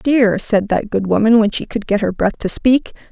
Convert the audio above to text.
"Dear," said that good woman when she could get her breath to speak,